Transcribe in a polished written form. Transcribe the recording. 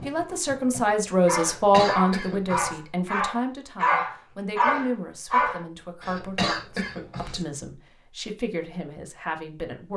He let the circumcised roses fall onto the window seat, and from time to time, when they grew numerous, swept them into a cardboard box. Optimism. She figured him as having been at work